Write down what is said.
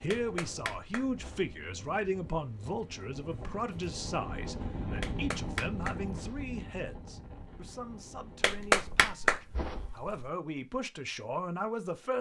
Here we saw huge figures riding upon vultures of a prodigious size, and each of them having 3 heads, through some subterraneous passage. However, we pushed ashore, and I was the first